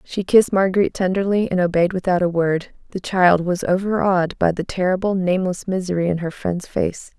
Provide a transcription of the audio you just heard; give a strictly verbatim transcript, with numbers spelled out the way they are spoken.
She kissed Marguerite tenderly and obeyed without a word. The child was overawed by the terrible, nameless misery in her friend's face.